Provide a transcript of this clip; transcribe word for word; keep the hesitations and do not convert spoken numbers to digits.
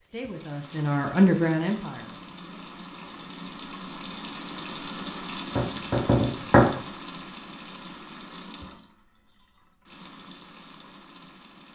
Stay with us in our underground empire.